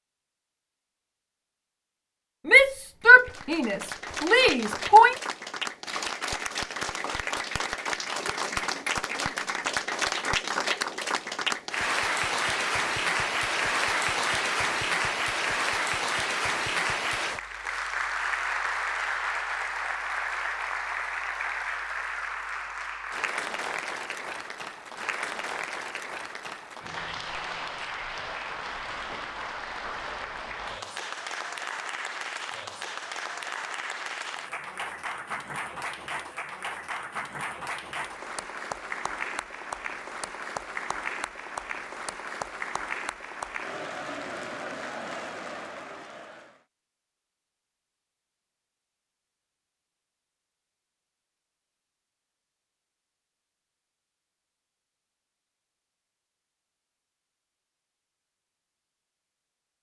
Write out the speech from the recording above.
Mr. Penis, please point.